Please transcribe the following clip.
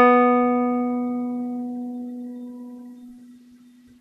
(no speech)